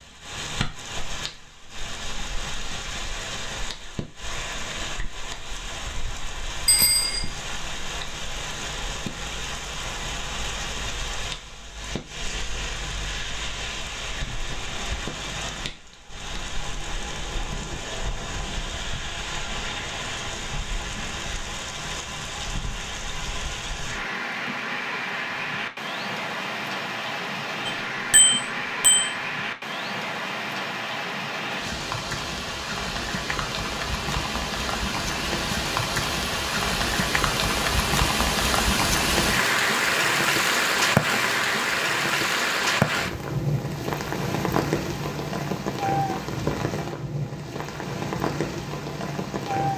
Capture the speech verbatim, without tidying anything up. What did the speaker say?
(no speech)